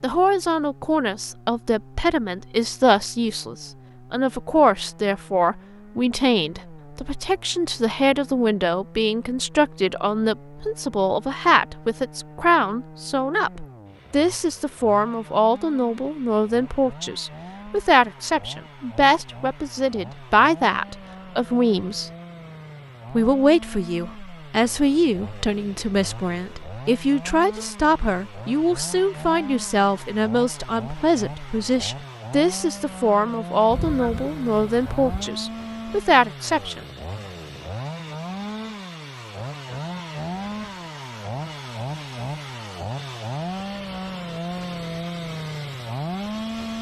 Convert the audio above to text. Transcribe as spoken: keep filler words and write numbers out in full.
The horizontal cornice of the pediment is thus useless, and of course, therefore, retained, the protection to the head of the window being constructed on the principle of a hat with its crown sewn up. This is the form of all the noble northern porches, without exception, best represented by that of Rheims. We will wait for you. As for you, turning to Miss Brand, if you try to stop her, you will soon find yourself in a most unpleasant position. This is the form of all the noble northern porches, without exception.